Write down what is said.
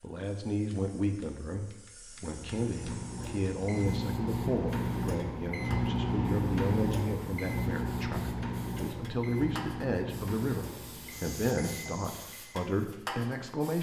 The lad's knees went weak under him. When it came to him, he had only a second before dragged young Francisco drove the young engineer from that very track until they reached the edge of the river, and then Dot uttered an exclamation.